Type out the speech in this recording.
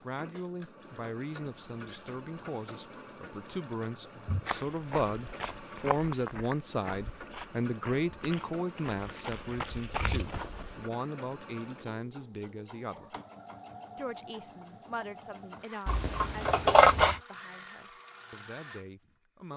Gradually, by reason of some disturbing causes, a protuberance, a sort of bud, forms at one side, and the great inchoate mass separates into two, one about 80 times as big as the other. George Eastman muttered something inaudible as the door closed behind her. Of that day, a